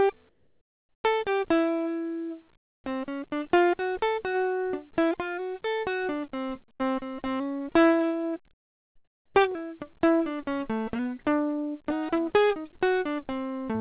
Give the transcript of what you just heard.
(no speech)